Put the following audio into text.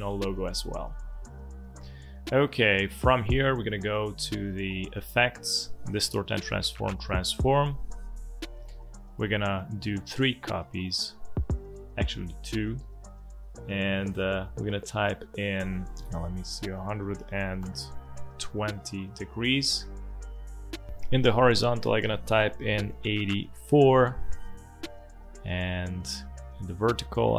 logo as well. Okay, from here we're gonna go to the effects, distort and transform. We're gonna do 3 copies, actually 2, and we're gonna type in, let me see, 120 degrees. In the horizontal, I'm gonna type in 84, and in the vertical